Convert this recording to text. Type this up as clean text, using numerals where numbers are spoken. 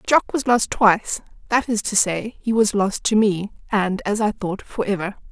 Jock was lost twice. That is to say, he was lost to me, and, as I thought, forever.